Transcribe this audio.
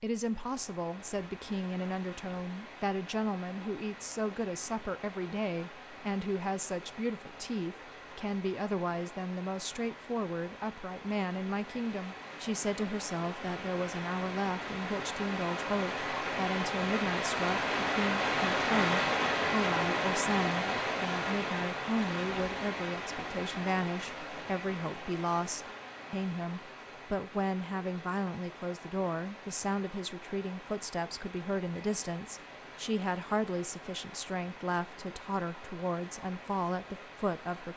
"It is impossible," said the king in an undertone, "that a gentleman who eats so good a supper every day and who has such beautiful teeth can be otherwise than the most straightforward, upright man in my kingdom." She said to herself that there was an hour left in which to indulge hope, that until midnight struck the king might turn, or ride, or send, and at midnight only would every expectation vanish, every hope be lost. Detain him. But when, having violently closed the door, the sound of his retreating footsteps could be heard in the distance, she had hardly sufficient strength left to totter towards and fall at the foot of her